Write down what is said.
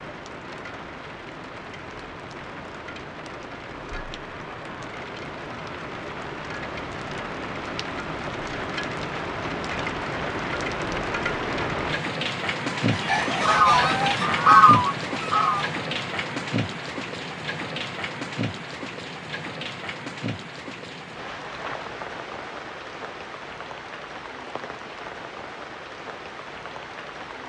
(no speech)